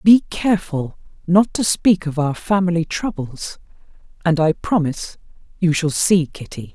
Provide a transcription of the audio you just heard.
Be careful not to speak of our family troubles, and I promise you shall see Kitty.